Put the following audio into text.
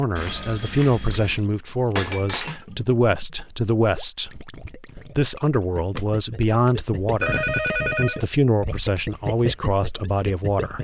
corners as the funeral procession moved forward was to the west, to the west. This underworld was beyond the water, hence the funeral procession always crossed a body of water.